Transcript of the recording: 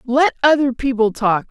Let other people talk.